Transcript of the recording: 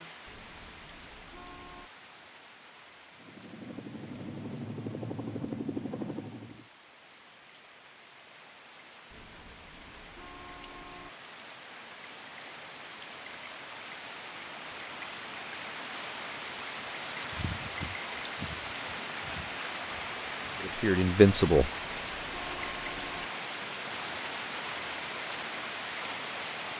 It appeared invincible.